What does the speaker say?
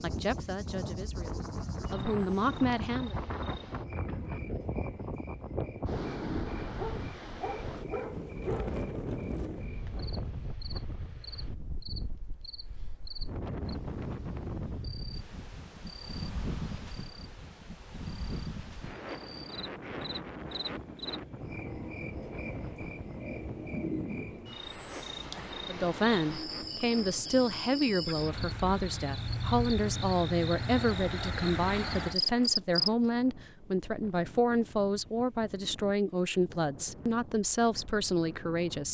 like Jephthah, judge of Israel, of whom the mock-mad Hamlet. The Dauphin came the still heavier blow of her father's death. Hollanders all, they were ever ready to combine for the defense of their homeland when threatened by foreign foes or by the destroying ocean floods. Not themselves personally courageous,